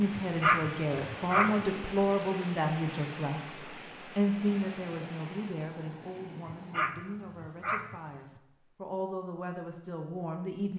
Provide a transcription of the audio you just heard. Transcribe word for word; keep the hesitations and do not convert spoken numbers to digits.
his head into a garret far more deplorable than that he had just left, and seeing that there was nobody there but an old woman who was bending over a wretched fire, for although the weather was still warm, the evening